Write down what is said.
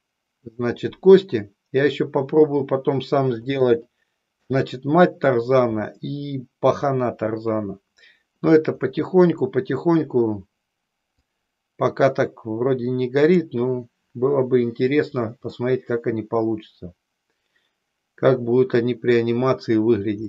значит, кости. Я еще попробую потом сам сделать, значит, мать Тарзана и пахана Тарзана. Но это потихоньку, пока так вроде не горит, но было бы интересно посмотреть, как они получатся. Как будут они при анимации выглядеть.